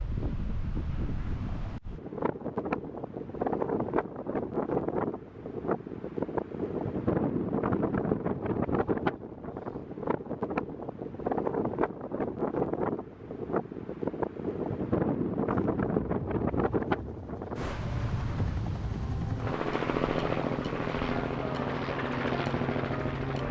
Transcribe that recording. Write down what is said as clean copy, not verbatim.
(no speech)